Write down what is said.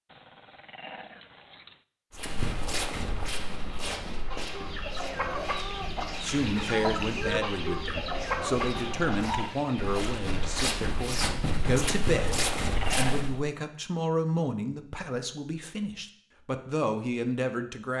Soon affairs went badly with them, so they determined to wander away to seek their fortune. Go to bed, and when you wake up tomorrow morning, the palace will be finished. But though he endeavored to grasp